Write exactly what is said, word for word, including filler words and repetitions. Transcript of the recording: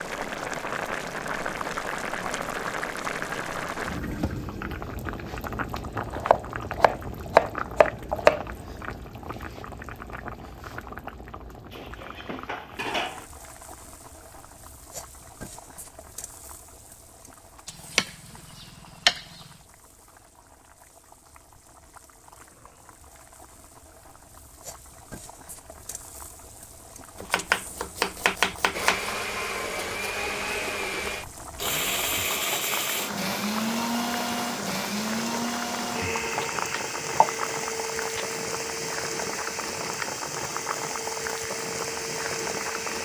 (no speech)